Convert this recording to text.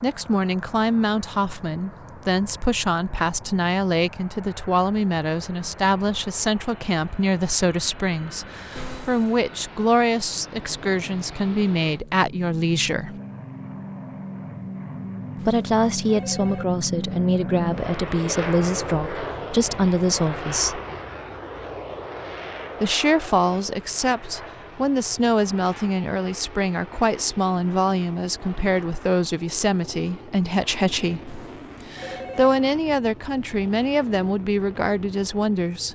Next morning climb Mount Hoffman, thence push on past Tenaya Lake into the Tuolumne Meadows and establish a central camp near the Soda Springs, from which glorious excursions can be made at your leisure. But at last he had swum across it and made a grab at a piece of Liz's rock just under the surface. The sheer falls, except when the snow is melting in early spring, are quite small in volume as compared with those of Yosemite and Hetch Hetchy, though in any other country many of them would be regarded as wonders.